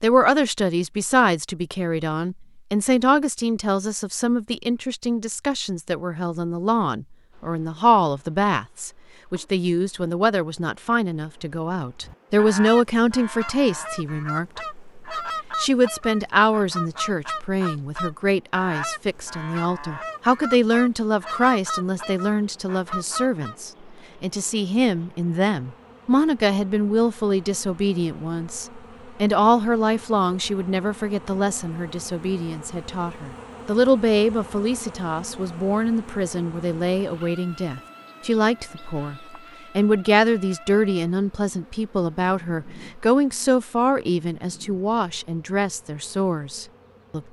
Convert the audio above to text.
There were other studies besides to be carried on, and St. Augustine tells us of some of the interesting discussions that were held on the lawn or in the hall of the baths, which they used when the weather was not fine enough to go out. There was no accounting for tastes, he remarked. She would spend hours in the church praying with her great eyes fixed on the altar. How could they learn to love Christ unless they learned to love his servants and to see him in them? Monica had been willfully disobedient once, and all her life long she would never forget the lesson her disobedience had taught her. The little babe of Felicitas was born in the prison where they lay awaiting death. She liked the poor, and would gather these dirty and unpleasant people about her, going so far even as to wash and dress their sores.